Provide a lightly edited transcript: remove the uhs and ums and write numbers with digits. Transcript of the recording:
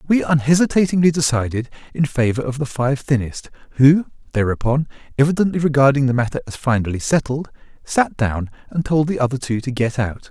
We unhesitatingly decided in favour of the 5 thinnest, who, thereupon, evidently regarding the matter as finally settled, sat down and told the other 2 to get out.